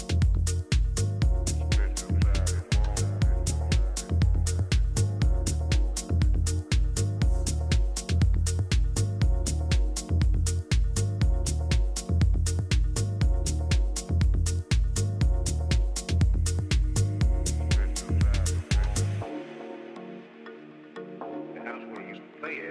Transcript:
(no speech)